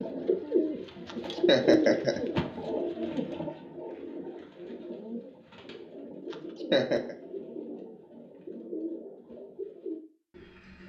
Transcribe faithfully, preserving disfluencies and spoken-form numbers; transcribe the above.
(no speech)